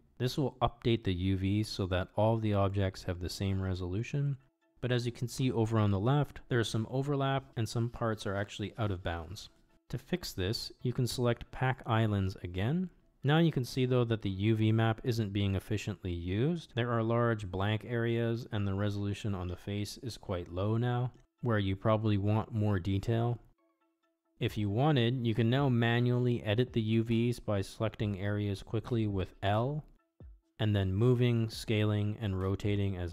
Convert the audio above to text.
This will update the UV so that all the objects have the same resolution. But as you can see over on the left, there is some overlap and some parts are actually out of bounds. To fix this, you can select Pack Islands again. Now you can see though that the UV map isn't being efficiently used. There are large blank areas and the resolution on the face is quite low now, where you probably want more detail. If you wanted, you can now manually edit the UVs by selecting areas quickly with L, and then moving, scaling, and rotating as